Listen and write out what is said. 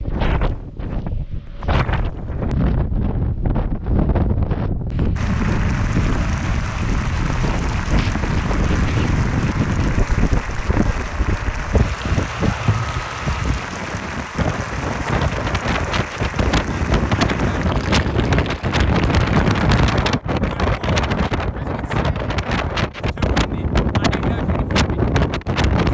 (no speech)